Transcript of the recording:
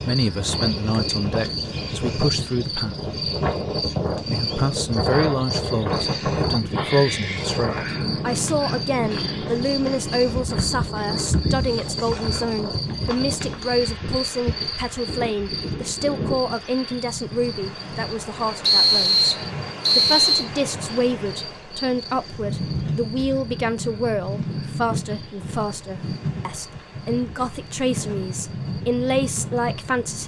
Many of us spent the night on deck as we pushed through the pack. We had passed some very large floors, evidently frozen in the strait. I saw again the luminous ovals of sapphire studding its golden zone, the mystic rows of pulsing petal flame, the still core of incandescent ruby that was the heart of that rose. The faceted discs wavered, turned upward, the wheel began to whirl, faster and faster. In Gothic traceries, in lace-like fantasy.